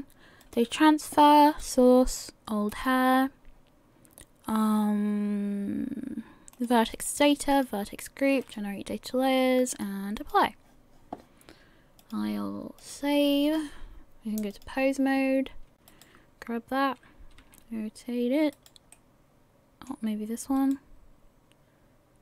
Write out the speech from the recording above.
They transfer, source, old hair, vertex data, vertex group, generate data layers, and apply. I'll save. We can go to pose mode, grab that, rotate it. Oh, maybe this one.